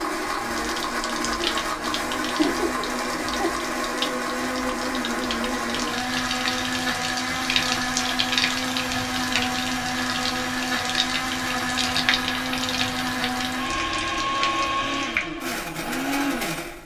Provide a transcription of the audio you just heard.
(no speech)